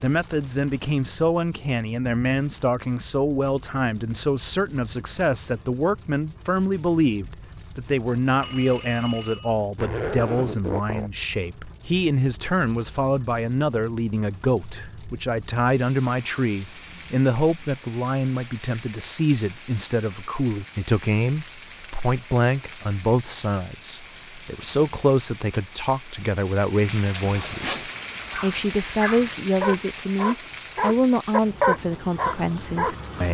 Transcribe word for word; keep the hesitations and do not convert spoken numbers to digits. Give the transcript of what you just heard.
Their methods then became so uncanny and their man-stalking so well-timed and so certain of success that the workmen firmly believed that they were not real animals at all, but devils in lion shape. He, in his turn, was followed by another leading a goat, which I tied under my tree, in the hope that the lion might be tempted to seize it instead of a coolie. They took aim, point blank, on both sides. They were so close that they could talk together without raising their voices. If she discovers your visit to me, I will not answer for the consequences.